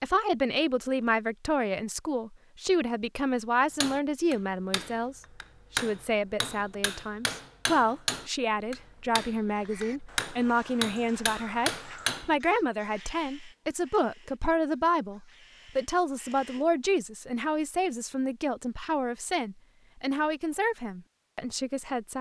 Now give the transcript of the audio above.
If I had been able to leave my Victoria in school, she would have become as wise and learned as you, mademoiselles, she would say a bit sadly at times. Well, she added, dropping her magazine and locking her hands about her head, my grandmother had 10. It's a book, a part of the Bible, that tells us about the Lord Jesus and how he saves us from the guilt and power of sin, and how we can serve him. And shook his head sadly.